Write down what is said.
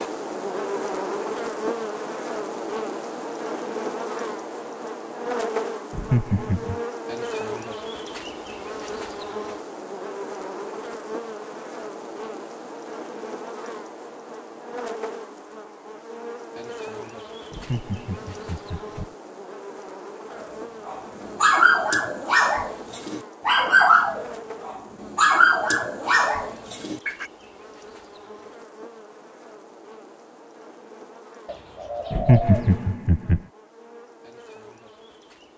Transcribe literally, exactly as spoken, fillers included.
(no speech)